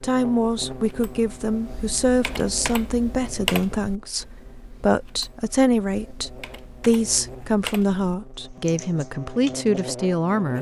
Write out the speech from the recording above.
Time was we could give them who served us something better than thanks, but at any rate, these come from the heart. Gave him a complete suit of steel armor,